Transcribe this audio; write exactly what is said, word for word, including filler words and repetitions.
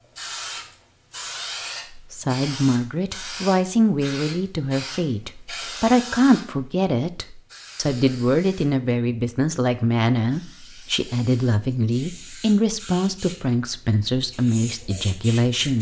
sighed Margaret, rising wearily to her feet. "But I can't forget it." "So I did word it in a very businesslike manner," she added laughingly, in response to Frank Spencer's amazed ejaculation.